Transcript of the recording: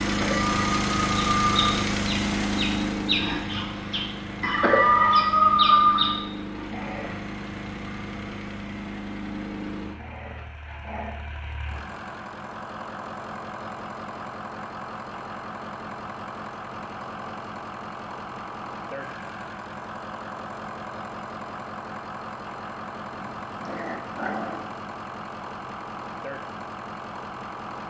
(no speech)